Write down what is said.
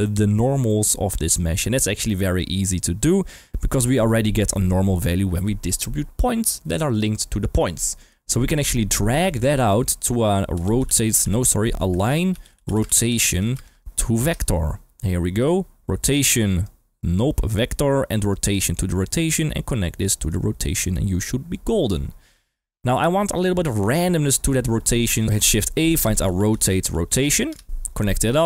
the normals of this mesh. And it's actually very easy to do because we already get a normal value when we distribute points that are linked to the points. So we can actually drag that out to a align rotation to vector. Here we go, rotation, nope, vector, and rotation to the rotation, and connect this to the rotation, and you should be golden. Now I want a little bit of randomness to that rotation. Hit Shift A, find our rotate rotation, connect it up.